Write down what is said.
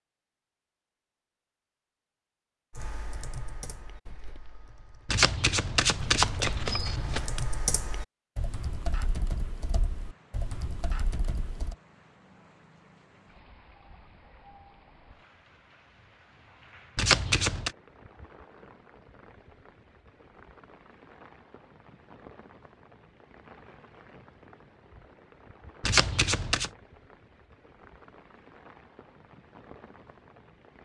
(no speech)